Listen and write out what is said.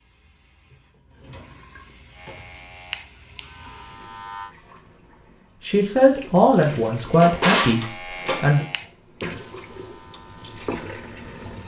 She felt all at once quite happy, and